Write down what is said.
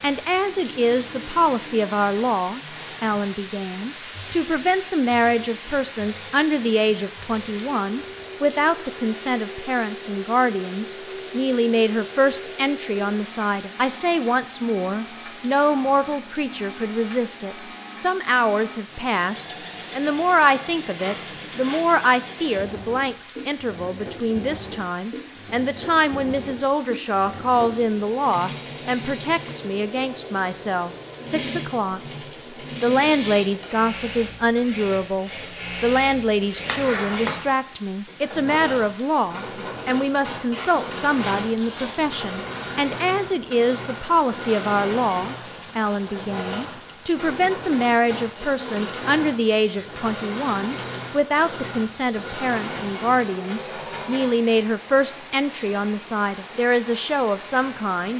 And as it is the policy of our law, Allen began, to prevent the marriage of persons under the age of 21 without the consent of parents and guardians, Neelie made her first entry on the side of, I say once more, no mortal creature could resist it. Some hours have passed, and the more I think of it, the more I fear the blank interval between this time and the time when Mrs. Oldershaw calls in the law and protects me against myself. 6 o'clock. The landlady's gossip is unendurable. The landlady's children distract me. It's a matter of law, and we must consult somebody in the profession. And as it is the policy of our law, Allen began, to prevent the marriage of persons under the age of 21 without the consent of parents and guardians, Neelie made her first entry on the side of, there is a show of some kind